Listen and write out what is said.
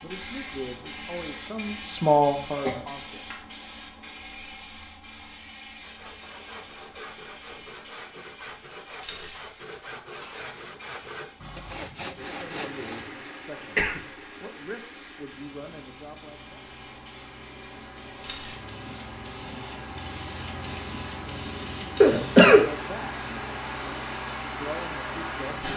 With a sneak weird's, it's always some small, hard object. What risks would you run in a job like that? Like that. Blow and keep dead.